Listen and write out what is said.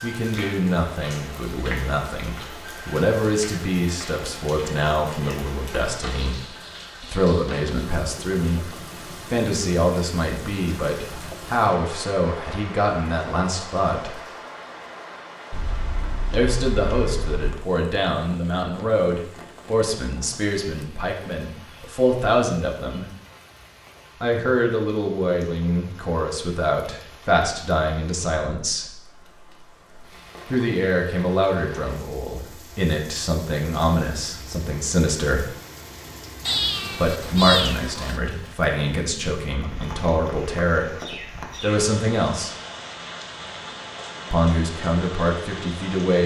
We can do nothing, goodwin nothing. Whatever is to be steps forth now from the womb of destiny. Thrill of amazement passed through me. Fantasy all this might be, but how, if so, had he gotten that last thought? There stood the host that had poured down the mountain road, horsemen, spearsmen, pikemen, a full 1,000 of them. I heard a little wailing chorus without, fast dying into silence. Through the air came a louder drum roll, in it something ominous, something sinister. But Martin, I stammered, fighting against choking, intolerable terror. There was something else. Ponder's counterpart 50 feet away